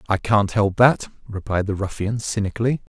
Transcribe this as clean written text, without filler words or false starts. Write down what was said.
"I can't help that," replied the ruffian cynically.